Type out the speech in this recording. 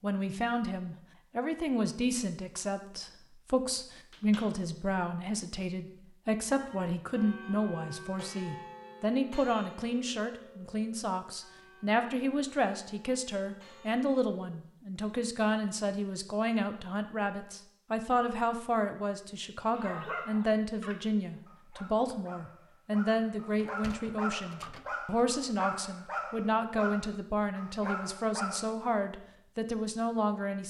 when we found him. Everything was decent except... Fuchs wrinkled his brow and hesitated, except what he couldn't nowise foresee. Then he put on a clean shirt and clean socks, and after he was dressed, he kissed her and the little one, and took his gun and said he was going out to hunt rabbits. I thought of how far it was to Chicago, and then to Virginia, to Baltimore, and then the great wintry ocean. The horses and oxen would not go into the barn until he was frozen so hard that there was no longer any